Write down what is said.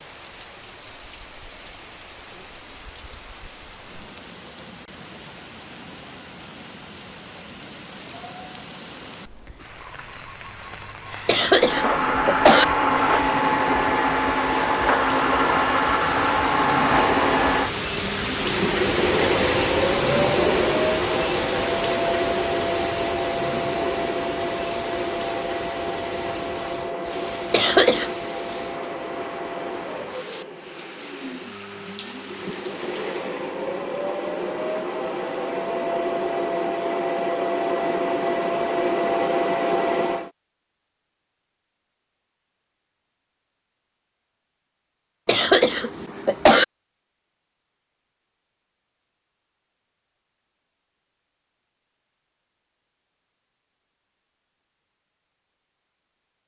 (no speech)